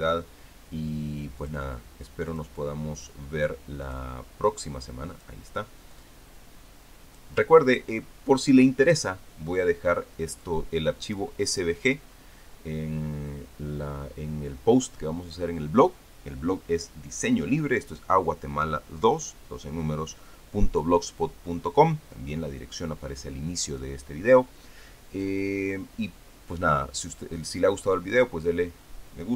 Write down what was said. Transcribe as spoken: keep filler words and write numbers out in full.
Y pues nada, espero nos podamos ver la próxima semana. Ahí está. Recuerde, eh, por si le interesa, voy a dejar esto, el archivo S V G en, la, en el post que vamos a hacer en el blog. El blog es Diseño Libre. Esto es a guatemala dos, dos en números, punto blogspot punto com. También la dirección aparece al inicio de este video. Eh, y pues nada, si, usted, si le ha gustado el video, pues dele